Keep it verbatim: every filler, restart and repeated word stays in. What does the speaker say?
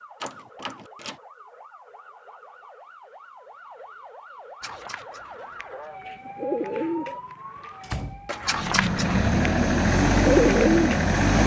(no speech)